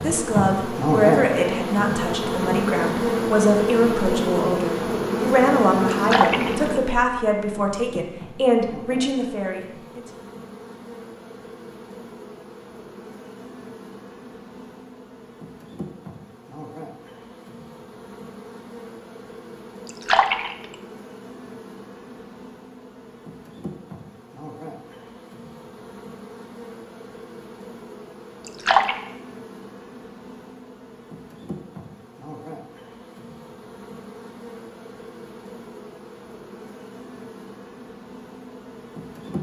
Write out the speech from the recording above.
This glove, wherever it had not touched the muddy ground, was of irreproachable odor. He ran along the highway, took the path he had before taken, and, reaching the ferry,